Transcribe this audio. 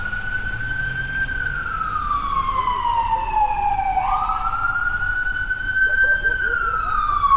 (no speech)